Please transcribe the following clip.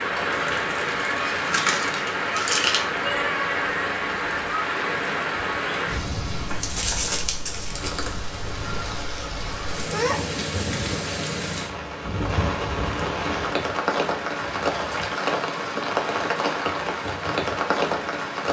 (no speech)